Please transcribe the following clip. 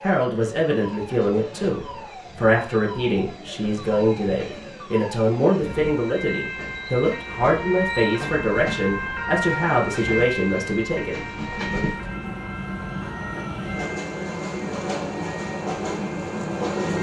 Harold was evidently feeling it too, for after repeating, "She's going today," in a tone more befitting the litany, he looked hard in my face for direction as to how the situation was to be taken.